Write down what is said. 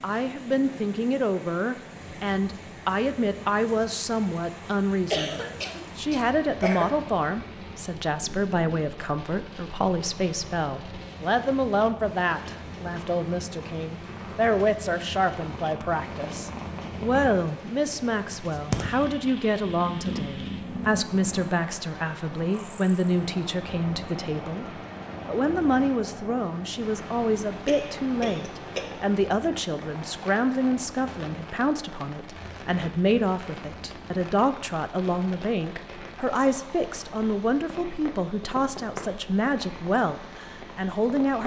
I have been thinking it over, and I admit I was somewhat unreasonable. She had it at the model farm, said Jasper by way of comfort, for Polly's face fell. Let them alone for that, laughed old Mr. King. Their wits are sharpened by practice. Well, Miss Maxwell, how did you get along today? Asked Mr. Baxter affably, when the new teacher came to the table. But when the money was thrown, she was always a bit too late, and the other children, scrambling and scuffling, had pounced upon it, and had made off with it, at a dog-trot along the bank, her eyes fixed on the wonderful people who tossed out such magic wealth, and holding out